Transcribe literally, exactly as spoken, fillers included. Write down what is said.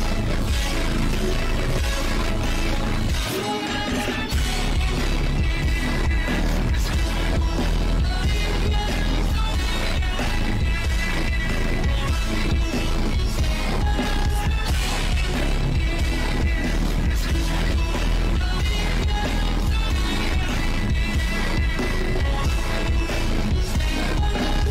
(no speech)